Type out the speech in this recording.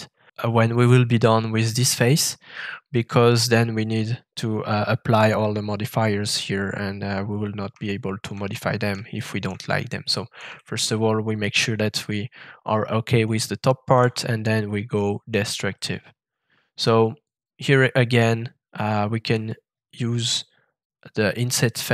when we will be done with this phase, because then we need to apply all the modifiers here, and we will not be able to modify them if we don't like them. So first of all, we make sure that we are okay with the top part, and then we go destructive. So here again, we can use the inset